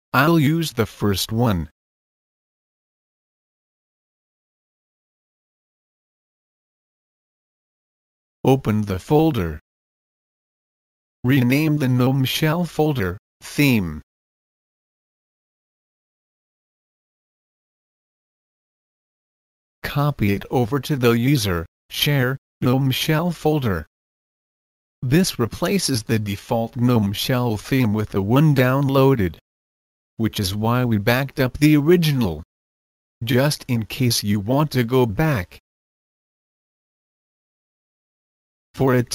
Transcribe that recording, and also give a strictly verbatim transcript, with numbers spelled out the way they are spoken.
I'll use the first one. Open the folder. Rename the GNOME Shell folder, Theme. Copy it over to the User, Share, GNOME Shell folder. This replaces the default GNOME Shell theme with the one downloaded, which is why we backed up the original, just in case you want to go back. For a